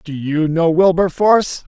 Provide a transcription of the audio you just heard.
Do you know Wilberforce?